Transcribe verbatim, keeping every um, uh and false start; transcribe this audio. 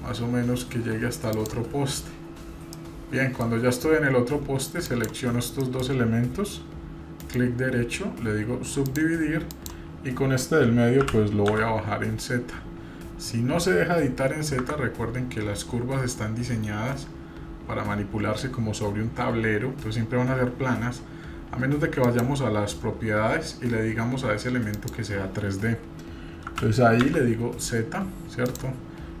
más o menos que llegue hasta el otro poste. Bien, cuando ya estoy en el otro poste, selecciono estos dos elementos, clic derecho, le digo subdividir, y con este del medio pues lo voy a bajar en Z. Si no se deja editar en Z, recuerden que las curvas están diseñadas para manipularse como sobre un tablero, entonces siempre van a ser planas, a menos de que vayamos a las propiedades y le digamos a ese elemento que sea tres D. Entonces ahí le digo Z, ¿cierto?